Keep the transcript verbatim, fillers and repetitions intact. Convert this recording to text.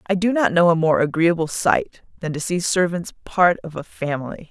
I do not know a more agreeable sight than to see servants part of a family.